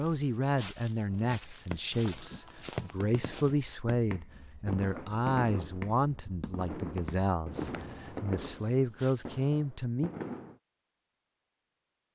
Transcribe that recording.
rosy red, and their necks and shapes gracefully swayed, and their eyes wantoned like the gazelles. And the slave girls came to meet